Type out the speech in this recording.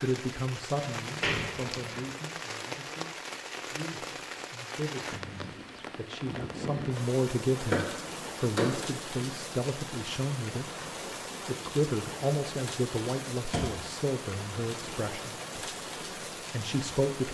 Could it become sudden from her reason that she had something more to give him? Her wasted face delicately shone with it. It quivered almost as with the white luster of silver in her expression. And she spoke with